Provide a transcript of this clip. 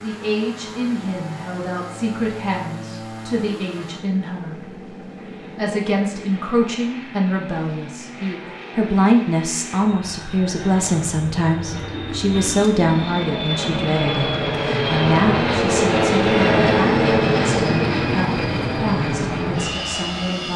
The age in him held out secret hands to the age in her, as against encroaching and rebellious youth. Her blindness almost appears a blessing sometimes. She was so downhearted when she dreaded it, and now she seems so happy against it.